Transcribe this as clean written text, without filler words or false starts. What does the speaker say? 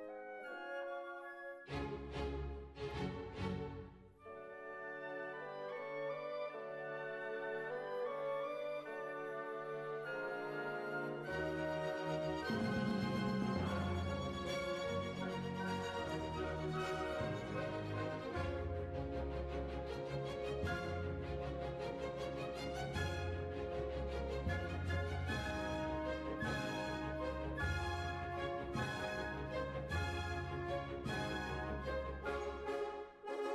(no speech)